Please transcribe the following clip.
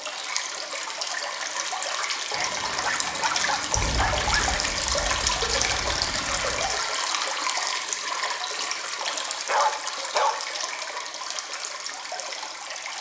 (no speech)